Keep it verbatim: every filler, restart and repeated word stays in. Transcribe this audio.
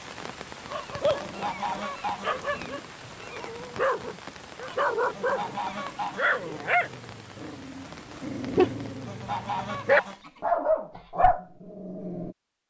(no speech)